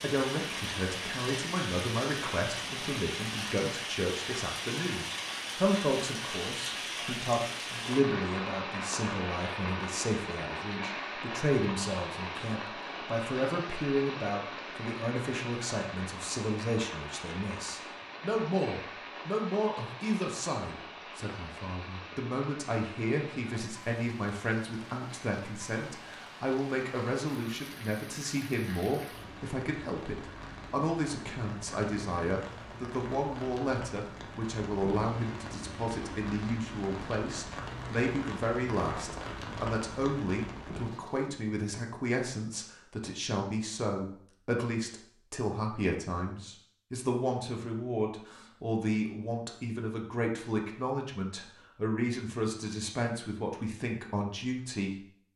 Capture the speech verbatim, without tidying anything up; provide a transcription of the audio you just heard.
A directed her to carry to my mother my request for permission to go to church this afternoon. Some folks, of course, who talk glibly about the simple life when it is safely out of reach, betray themselves in camp by forever peering about for the artificial excitements of civilization which they miss. No more, no more of either side, said my father. The moment I hear he visits any of my friends without their consent, I will make a resolution never to see him more, if I can help it. On all these accounts, I desire that the one more letter, which I will allow him to deposit in the usual place, may be the very last, and that only it will acquaint me with his acquiescence that it shall be so, at least till happier times. Is the want of reward, or the want even of a grateful acknowledgement, a reason for us to dispense with what we think our duty?